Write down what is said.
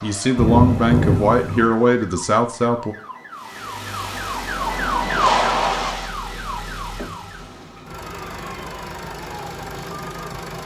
You see the long bank of white here away to the south-southwest?